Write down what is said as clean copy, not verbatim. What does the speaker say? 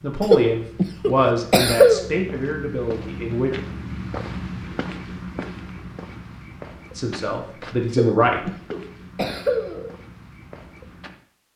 Napoleon was in that state of irritability in which himself that he's in the right.